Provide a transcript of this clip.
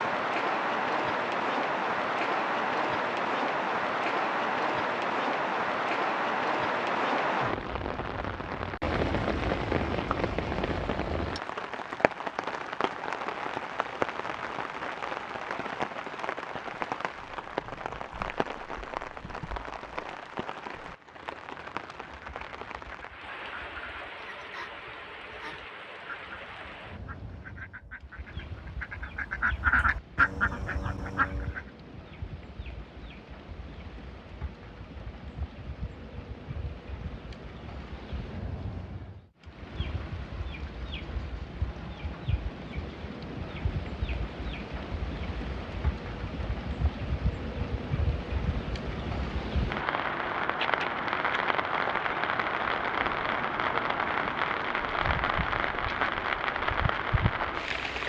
(no speech)